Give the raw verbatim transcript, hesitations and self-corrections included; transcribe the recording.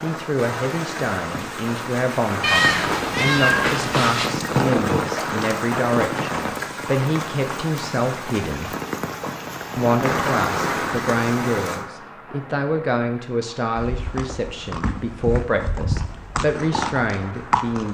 He threw a heavy stone into our bonfire and knocked the sparks and embers in every direction, but he kept himself hidden. Wanted to ask the Graham girls if they were going to a stylish reception before breakfast, but restrained the